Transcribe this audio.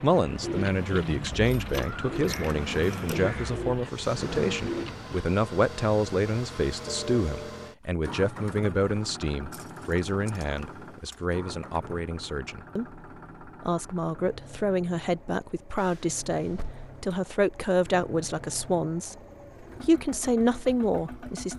Mullins, the manager of the Exchange Bank, took his morning shave from Jeff as a form of resuscitation, with enough wet towels laid on his face to stew him, and with Jeff moving about in the steam, razor in hand, as grave as an operating surgeon. Asked Margaret, throwing her head back with proud disdain, till her throat curved outwards like a swan's. You can say nothing more, Mrs.